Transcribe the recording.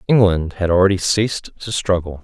England had already ceased to struggle.